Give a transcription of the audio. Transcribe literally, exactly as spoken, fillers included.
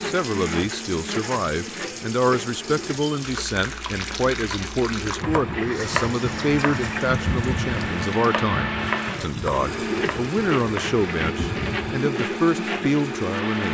Several of these still survive and are as respectable in descent and quite as important historically as some of the favored and fashionable champions of our time. Dog, a winner on the show bench, and of the first field trial in England.